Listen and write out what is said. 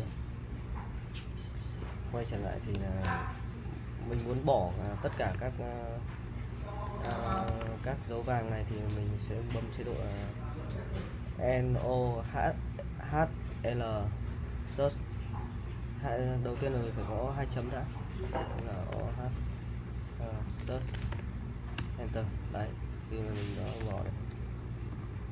Quay trở lại thì là mình muốn bỏ tất cả các dấu vàng này thì mình sẽ bấm chế độ NOHL search. Đầu tiên là mình phải có 2 chấm đã, là OH search, enter. Đấy, khi mà mình đã bỏ đấy.